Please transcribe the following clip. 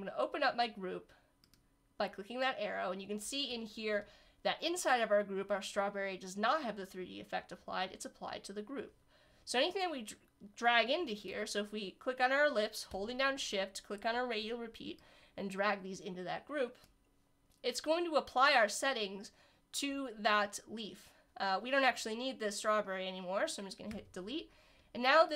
I'm going to open up my group by clicking that arrow, and you can see in here that inside of our group, our strawberry does not have the 3D effect applied. It's applied to the group. So anything that we drag into here, so if we click on our ellipse, holding down Shift, click on our radial repeat, and drag these into that group, it's going to apply our settings to that leaf. We don't actually need this strawberry anymore, so I'm just going to hit delete. And now